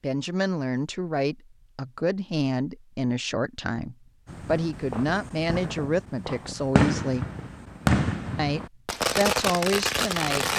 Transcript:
Benjamin learned to write a good hand in a short time, but he could not manage arithmetic so easily. That's always tonight.